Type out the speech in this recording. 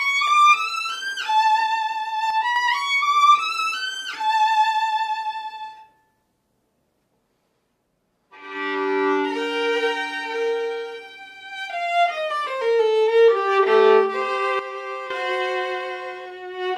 (no speech)